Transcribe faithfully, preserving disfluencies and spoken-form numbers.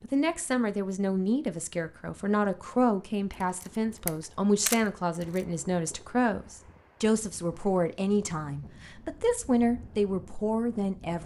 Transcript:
But the next summer there was no need of a scarecrow, for not a crow came past the fence post on which Santa Claus had written his notice to crows. Josephs were poor at any time, but this winter they were poorer than ever.